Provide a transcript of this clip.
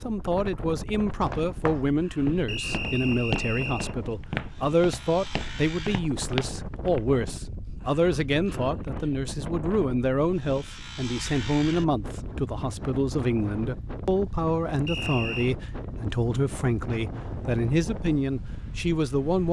Some thought it was improper for women to nurse in a military hospital. Others thought they would be useless or worse. Others again thought that the nurses would ruin their own health and be sent home in a month to the hospitals of England. Full power and authority, and told her frankly that in his opinion she was the one